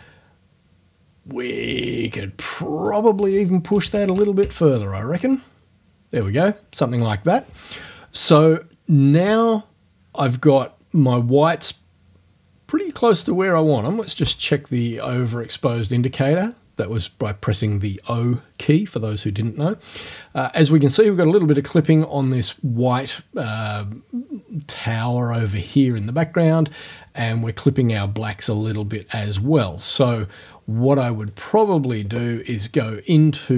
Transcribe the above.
We could probably even push that a little bit further, I reckon. There we go, something like that. So now I've got my whites pretty close to where I want them. Let's just check the overexposed indicator. That was by pressing the O key, for those who didn't know. As we can see, we've got a little bit of clipping on this white tower over here in the background, and we're clipping our blacks a little bit as well. So what I would probably do is go into